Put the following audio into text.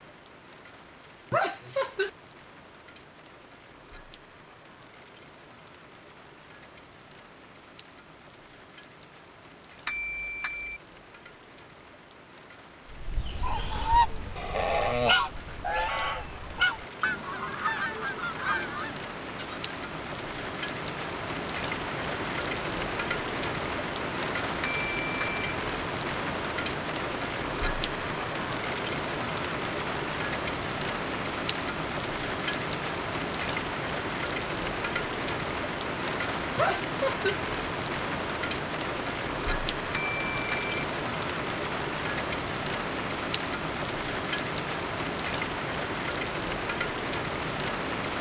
(no speech)